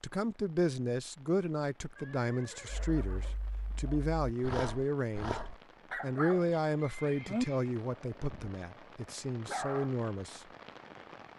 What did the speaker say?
To come to business, Good and I took the diamonds to Streeters to be valued as we arranged, and really I am afraid to tell you what they put them at. It seems so enormous.